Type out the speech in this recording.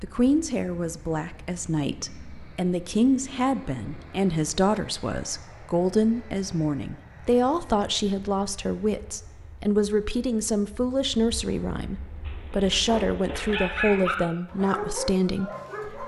The queen's hair was black as night, and the king's had been, and his daughter's was, golden as morning. They all thought she had lost her wits, and was repeating some foolish nursery rhyme, but a shudder went through the whole of them notwithstanding.